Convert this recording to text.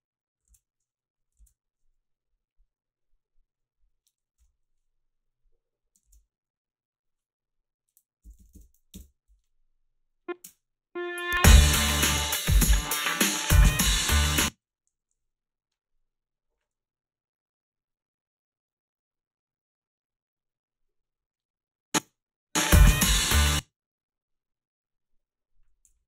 (no speech)